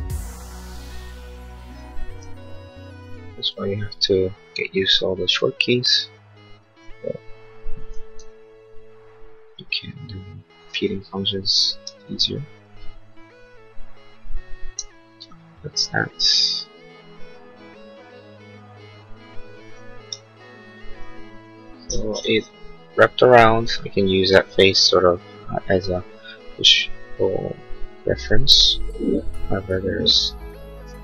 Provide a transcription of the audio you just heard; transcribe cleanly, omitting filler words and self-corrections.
That's why you have to get used to all the short keys. But you can do repeating functions easier. That's that. So it wrapped around. I can use that face sort of as a visual reference. However, there's